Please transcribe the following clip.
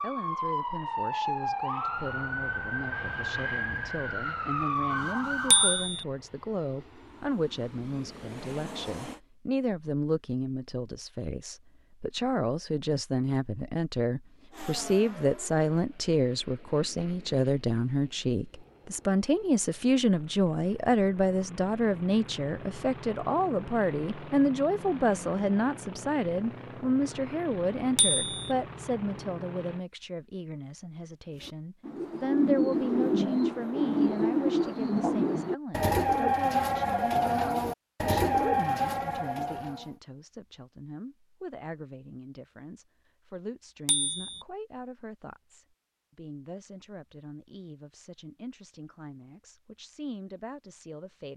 Ellen threw the pinafore she was going to put on over the neck of the shuddering Matilda, and then ran nimbly before them towards the globe on which Edmund was going to lecture, neither of them looking in Matilda's face. But Charles, who just then happened to enter, perceived that silent tears were coursing each other down her cheek. The spontaneous effusion of joy uttered by this daughter of nature affected all the party, and the joyful bustle had not subsided when Mr. Harewood entered. "But," said Matilda with a mixture of eagerness and hesitation, "then there will be no change for me, and I wish to give the same as Ellen. Don't there change?" "She did not," returns the ancient toast of Cheltenham, with aggravating indifference, for lute-string is not quite out of her thoughts. Being thus interrupted on the eve of such an interesting climax, which seemed about to seal the fate